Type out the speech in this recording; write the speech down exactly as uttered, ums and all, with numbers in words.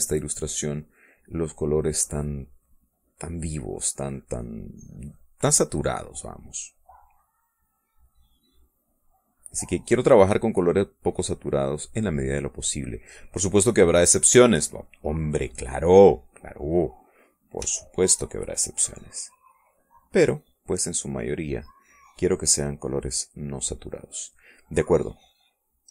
esta ilustración los colores tan, tan vivos, tan, tan, tan saturados, vamos. Así que quiero trabajar con colores poco saturados en la medida de lo posible. Por supuesto que habrá excepciones. No, hombre, claro, claro. Por supuesto que habrá excepciones. Pero, pues en su mayoría, quiero que sean colores no saturados. De acuerdo.